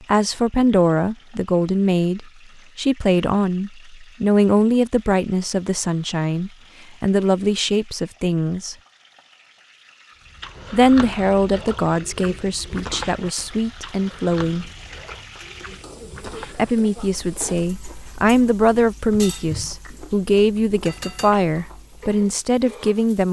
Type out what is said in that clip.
As for Pandora, the Golden Maid, she played on, knowing only of the brightness of the sunshine and the lovely shapes of things. Then the herald of the gods gave her speech that was sweet and flowing. Epimetheus would say, "I am the brother of Prometheus, who gave you the gift of fire." But instead of giving them